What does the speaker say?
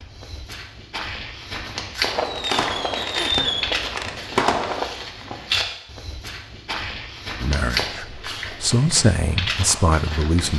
Marriage. Some say, in spite of police